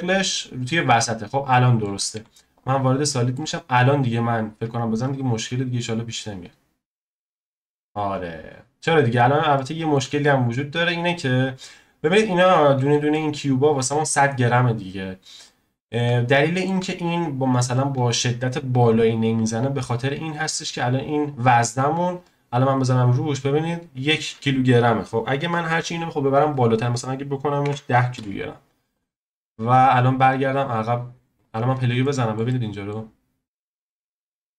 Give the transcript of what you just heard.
نش توی وسطه. خب الان درسته. من وارد سالیت میشم. الان دیگه من فکر کنم بزنم دیگه مشکلی دیگه ان شاءالله پیش نمیاد. آره. چرا دیگه الان البته یه مشکلی هم وجود داره، اینه که ببینید اینا دونه دونه این کیوبا واسمون 100 گرمه دیگه. دلیل این که این با مثلا با شدت بالایی نمیزنه به خاطر این هستش که الان این وزنمون الان من بزنم روش ببینید 1 کیلوگرمه. خب اگه من هرچی اینو خب ببرم بالاتر، مثلا اگه بکنمش 10 کیلوگرم و الان برگردم عقب، الان من پلیو بزنم ببینید اینجا رو